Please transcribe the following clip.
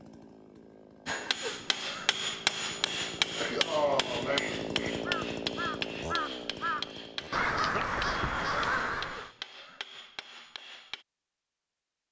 Oh, man.